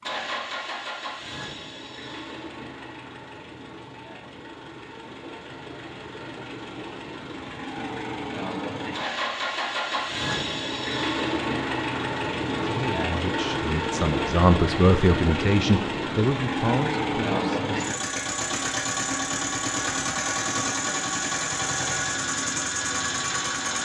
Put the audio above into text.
Some examples worthy of imitation, there will be pause.